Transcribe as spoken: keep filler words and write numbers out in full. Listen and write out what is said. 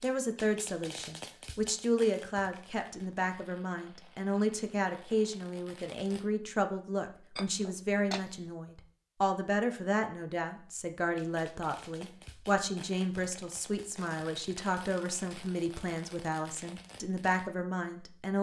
There was a third solution, which Julia Cloud kept in the back of her mind and only took out occasionally with an angry, troubled look when she was very much annoyed. "All the better for that, no doubt," said Gertie Led thoughtfully, watching Jane Bristol's sweet smile as she talked over some committee plans with Allison in the back of her mind and